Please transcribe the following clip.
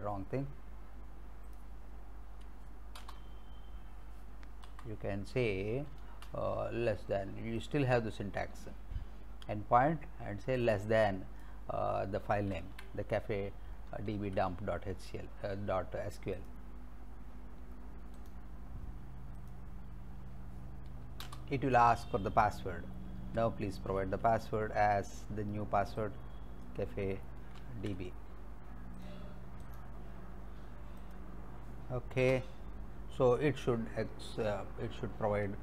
wrong thing. You can say less than, you still have the syntax, endpoint and say less than the file name, the cafe dbdump.sql. It will ask for the password. Now please provide the password as the new password, cafe db. Okay, so it should provide